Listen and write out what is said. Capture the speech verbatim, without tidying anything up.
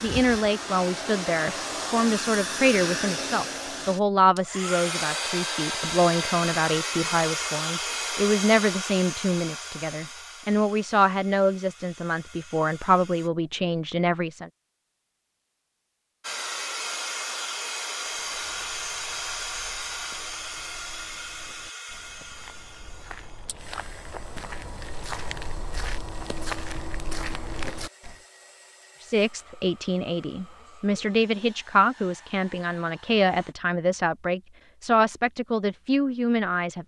The inner lake, while we stood there, formed a sort of crater within itself. The whole lava sea rose about three feet. A blowing cone about eight feet high was formed. It was never the same two minutes together. And what we saw had no existence a month before and probably will be changed in every sense. sixth, eighteen eighty. Mister David Hitchcock, who was camping on Mauna Kea at the time of this outbreak, saw a spectacle that few human eyes have